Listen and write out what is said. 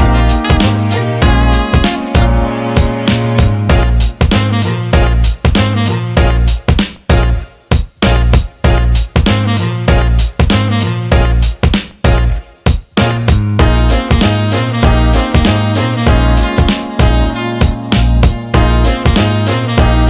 (no speech)